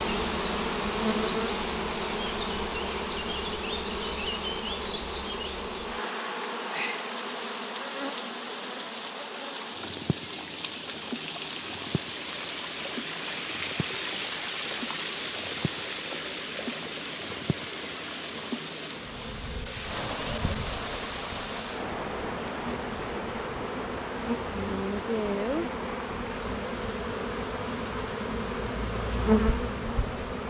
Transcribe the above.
Mhm. Okay. Mhm.